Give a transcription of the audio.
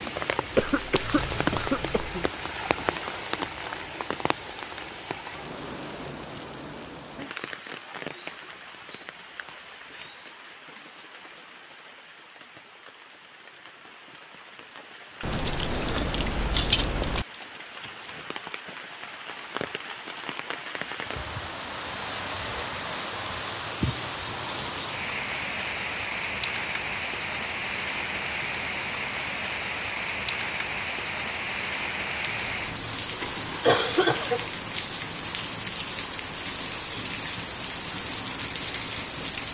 (no speech)